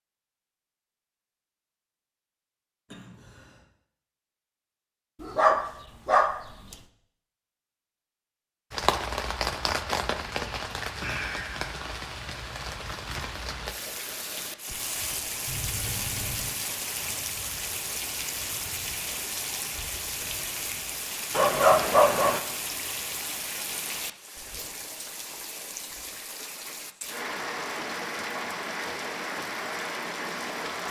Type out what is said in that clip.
(no speech)